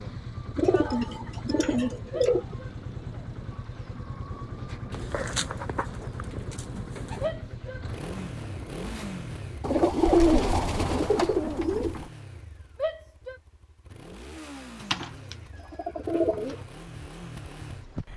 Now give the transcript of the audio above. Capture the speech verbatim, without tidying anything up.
(no speech)